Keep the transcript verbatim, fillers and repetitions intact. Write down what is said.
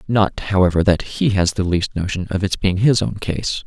Not, however, that he has the least notion of its being his own case.